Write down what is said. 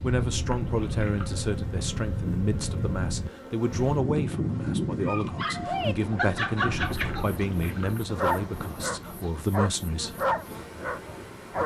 Whenever strong proletarians asserted their strength in the midst of the mass, they were drawn away from the mass by the oligarchs and given better conditions by being made members of the labor castes or of the mercenaries.